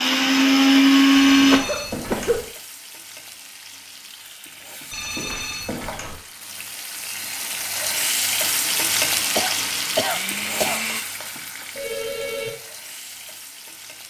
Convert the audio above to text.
(no speech)